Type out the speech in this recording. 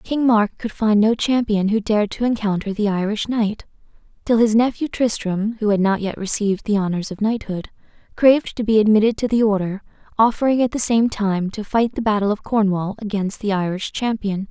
King Mark could find no champion who dared to encounter the Irish knight, till his nephew Tristram, who had not yet received the honours of knighthood, craved to be admitted to the order, offering at the same time to fight the Battle of Cornwall against the Irish champion,